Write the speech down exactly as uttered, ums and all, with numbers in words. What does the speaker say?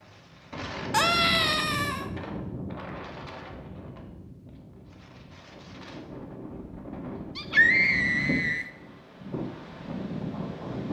(no speech)